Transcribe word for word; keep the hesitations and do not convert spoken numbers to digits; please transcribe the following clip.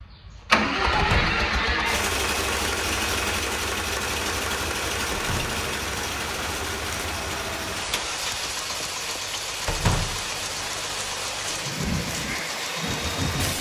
(no speech)